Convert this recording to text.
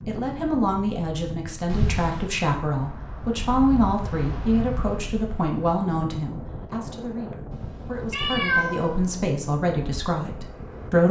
It led him along the edge of an extended tract of chaparral, which, following all three, he had approached to the point well known to him, as to the reader, where it was parted by the open space already described.